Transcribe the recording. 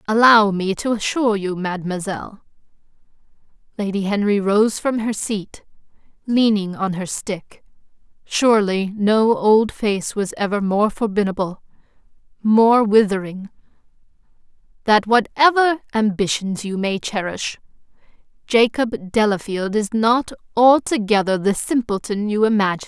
Allow me to assure you, mademoiselle." Lady Henry rose from her seat, leaning on her stick. Surely no old face was ever more formidable, more withering. "That whatever ambitions you may cherish, Jacob Delafield is not altogether the simpleton you imagine.